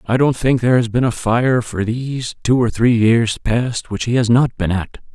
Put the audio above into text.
I don't think there has been a fire for these 2 or 3 years past which he has not been at.